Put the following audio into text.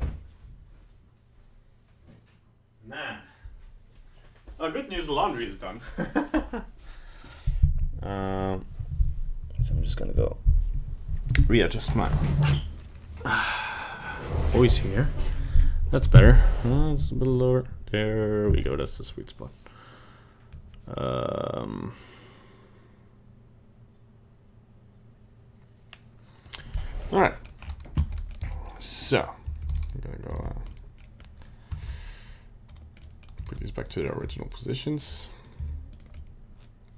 Man. Good news, the laundry is done. So I'm just gonna go readjust my voice here. That's better. It's a bit lower. There we go. That's the sweet spot. All right. So I'm gonna go put these back to their original positions.